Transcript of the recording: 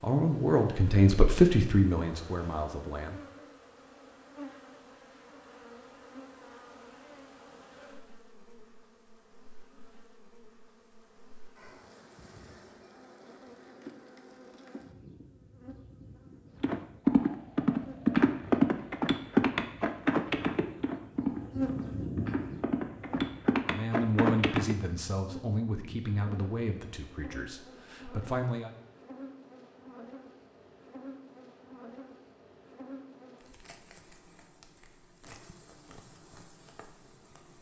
Our own world contains but 53 million square miles of land. The man and woman busied themselves only with keeping out of the way of the two creatures. But finally,